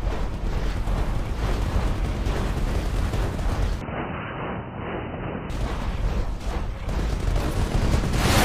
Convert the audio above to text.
(no speech)